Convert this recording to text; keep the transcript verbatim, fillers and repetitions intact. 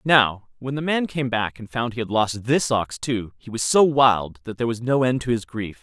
Now, when the man came back and found he had lost this ox too, he was so wild that there was no end to his grief.